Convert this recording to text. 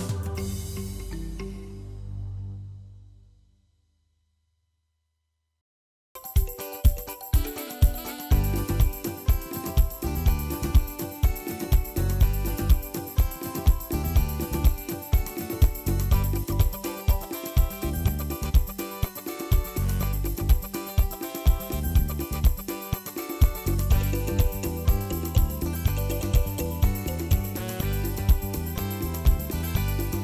(no speech)